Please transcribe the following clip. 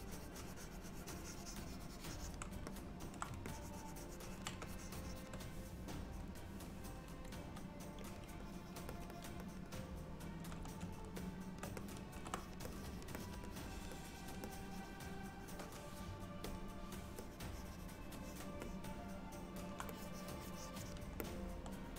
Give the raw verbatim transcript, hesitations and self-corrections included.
(no speech)